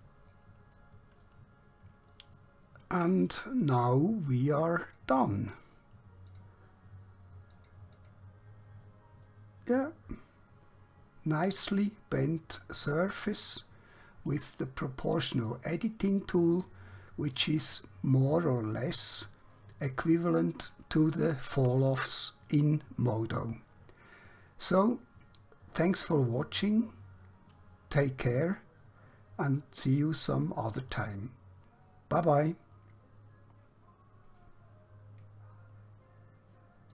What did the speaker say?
And now we are done. Yeah, nicely bent surface with the proportional editing tool, which is more or less equivalent to the fall-offs in Modo. So, thanks for watching, take care, and see you some other time. Bye bye.